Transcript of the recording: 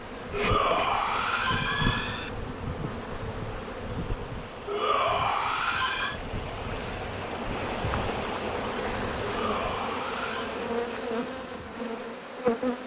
(no speech)